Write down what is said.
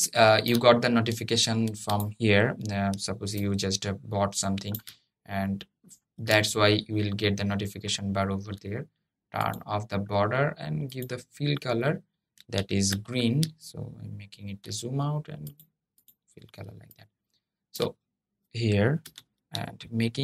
you got the notification from here. Suppose you just bought something, and that's why you will get the notification bar over there. Turn off the border and give the fill color that is green. So I'm making it to zoom out and fill color like that. So here, and making